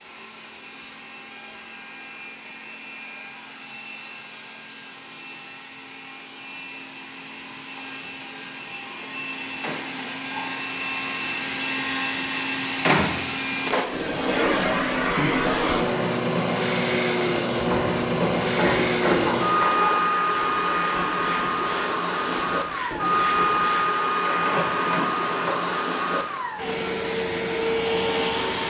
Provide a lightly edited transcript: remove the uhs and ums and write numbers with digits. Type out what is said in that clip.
(no speech)